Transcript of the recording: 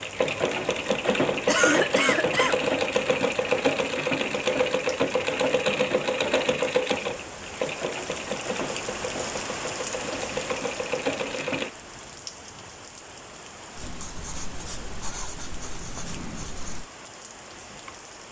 (no speech)